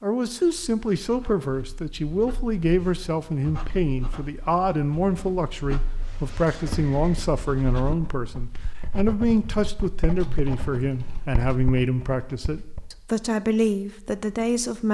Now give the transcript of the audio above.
Or was Sue simply so perverse that she willfully gave herself and him pain for the odd and mournful luxury of practicing long-suffering on her own person, and of being touched with tender pity for him, and having made him practice it? That I believe that the days of